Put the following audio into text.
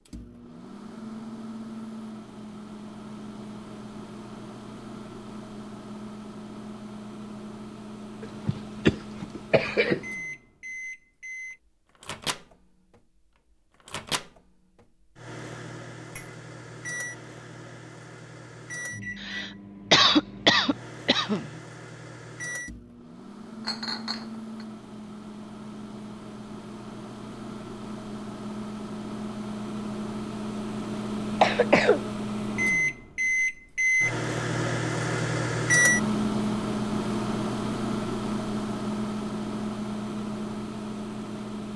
(no speech)